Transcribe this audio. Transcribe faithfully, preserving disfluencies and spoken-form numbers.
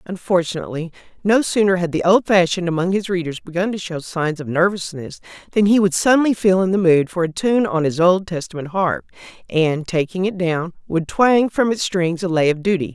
Unfortunately, no sooner had the old-fashioned among his readers begun to show signs of nervousness than he would suddenly feel in the mood for a tune on his Old Testament harp, and, taking it down, would twang from its strings a lay of duty.